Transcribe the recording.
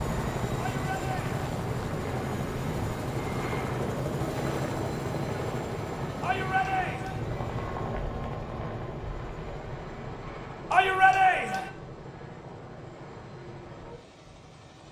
(no speech)